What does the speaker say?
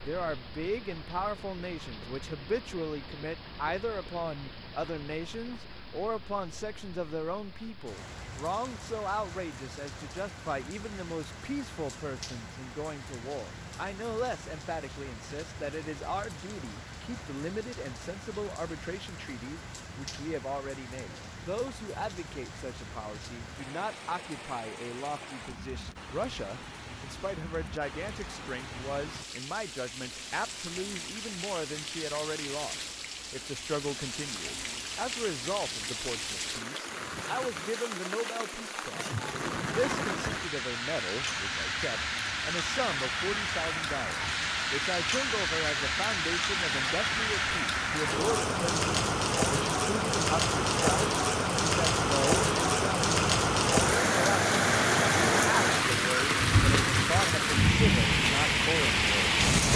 There are big and powerful nations which habitually commit either upon other nations or upon sections of their own people wrongs so outrageous as to justify even the most peaceful persons in going to war. I no less emphatically insist that it is our duty to keep the limited and sensible arbitration treaties which we have already made. Those who advocate such a policy do not occupy a lofty position. Russia, in spite of her gigantic strength, was, in my judgment, apt to lose even more than she had already lost, if the struggle continued. As a result of the Portsmouth Peace, I was given the Nobel Peace Prize. This consisted of a medal, which I kept, and a sum of $40,000, which I turned over as a foundation of industrial peace to a board of presidents, which included up to